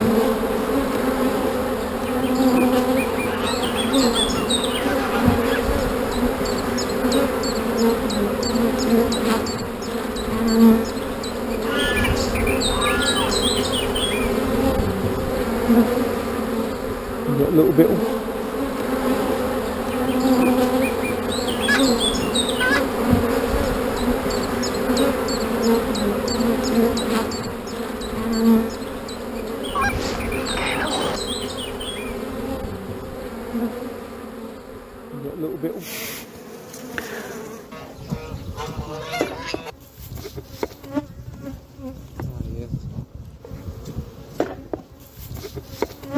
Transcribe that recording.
Got a little bit of